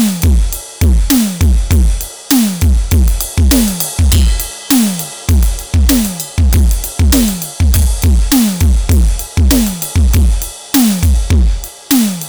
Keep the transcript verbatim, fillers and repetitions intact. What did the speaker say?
(no speech)